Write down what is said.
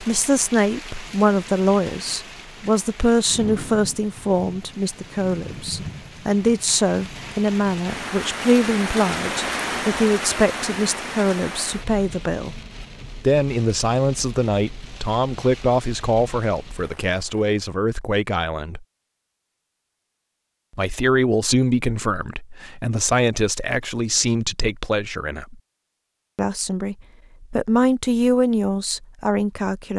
Mr. Snape, one of the lawyers, was the person who first informed Mr. Kohlers, and did so in a manner which clearly implied that he expected Mr. Kohlers to pay the bill. Then, in the silence of the night, Tom clicked off his call for help for the castaways of Earthquake Island. My theory will soon be confirmed, and the scientist actually seemed to take pleasure in it. Glastonbury, but mine to you and yours are incalculable.